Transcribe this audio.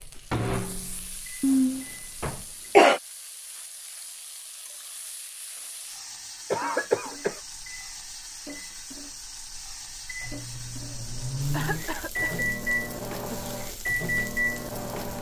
(no speech)